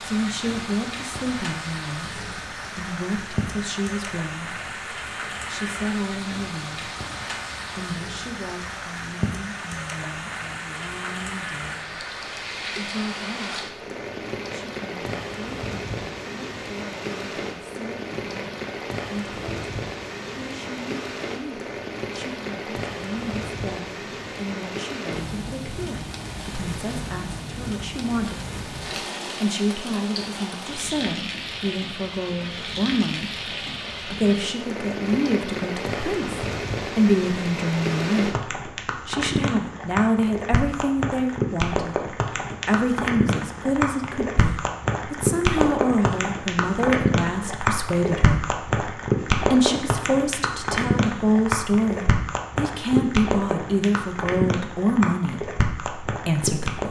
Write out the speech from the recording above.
So she went to sleep after hours and worked until she was grown. She set out on her way, and as she walked on morning and night a long day, until at last she found a The princess asked her what she wanted, and she replied that it was not for sale, either for gold or money, but that if she could get leave to go to the prince and be with him during the night, she should have it. Now they had everything that they wanted. Everything was as good as it could be, but somehow or other her mother at last persuaded her, and she was forced to tell the whole story. It can't be bought either for gold or money, answered the